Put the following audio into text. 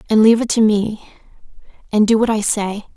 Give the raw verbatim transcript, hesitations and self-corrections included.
and leave it to me, and do what I say.